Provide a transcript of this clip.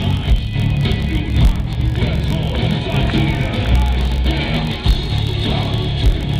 (no speech)